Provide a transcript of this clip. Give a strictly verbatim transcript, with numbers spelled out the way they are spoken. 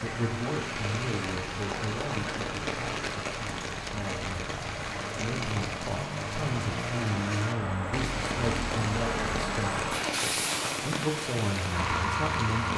report community that a lot of people tons of time and money on this is like on that stuff. These books are on here. It's not meant to